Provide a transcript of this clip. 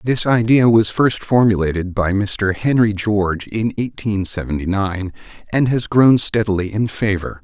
This idea was first formulated by Mr. Henry George in 1879 and has grown steadily in favor.